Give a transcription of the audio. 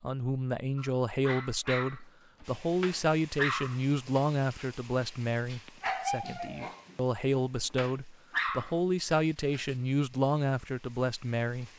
on whom the angel Hail bestowed, the holy salutation used long after to blessed Mary, second Eve. Hail bestowed, the holy salutation used long after to blessed Mary,